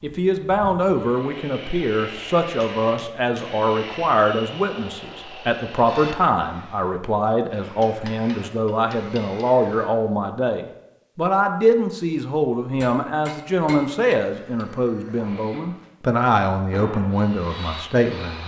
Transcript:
If he is bound over, we can appear such of us as are required as witnesses. At the proper time, I replied, as offhand as though I had been a lawyer all my day. But I didn't seize hold of him, as the gentleman says, interposed Ben Bowman. But I, on the open window of my stateroom,